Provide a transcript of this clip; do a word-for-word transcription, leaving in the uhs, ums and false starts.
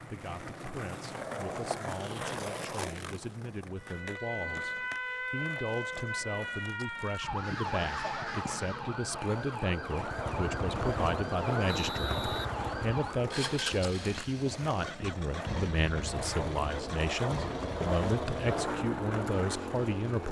The Gothic prince, with a small and select train, was admitted within the walls. He indulged himself in the refreshment of the bath, accepted a splendid banquet, which was provided by the magistrate, and affected to show that he was not ignorant of the manners of civilized nations. The moment to execute one of those hardy enterprises